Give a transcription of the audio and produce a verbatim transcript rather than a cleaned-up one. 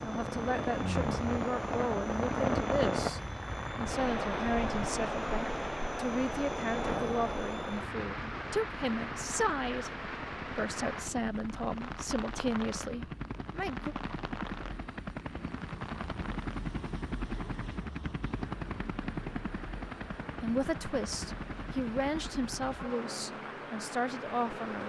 I'll have to let that trip to New York go and look into this. And Senator Harrington settled back to read the account of the robbery and food. Took him aside, burst out Sam and Tom simultaneously. My g- And with a twist, he wrenched himself loose and started off on a